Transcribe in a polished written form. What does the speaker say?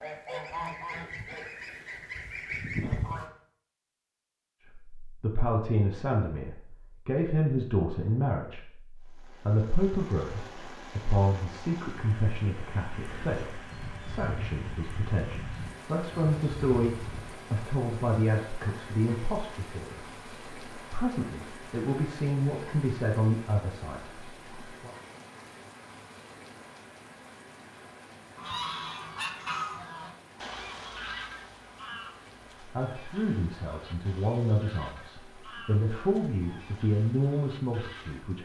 The Palatine of Sandomir gave him his daughter in marriage, and the Pope of Rome, upon his secret confession of the Catholic faith, sanctioned his pretensions. Let's run the story as told by the advocates for the imposture theory. Presently, it will be seen what can be said on the other side. And threw themselves into one another's arms, in the full view of the enormous multitude which